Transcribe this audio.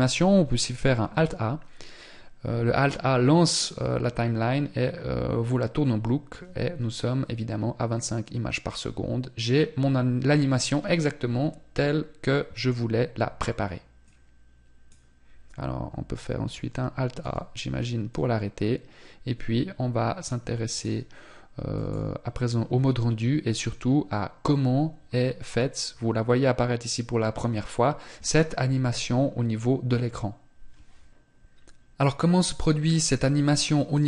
On peut aussi faire un Alt A. Le Alt A lance la timeline et vous la tourne en boucle et nous sommes évidemment à 25 images par seconde. J'ai l'animation exactement telle que je voulais la préparer. Alors on peut faire ensuite un Alt A, j'imagine, pour l'arrêter. Et puis on va s'intéresser à présent au mode rendu et surtout à comment est faite, vous la voyez apparaître ici pour la première fois, cette animation au niveau de l'écran. Alors comment se produit cette animation au niveau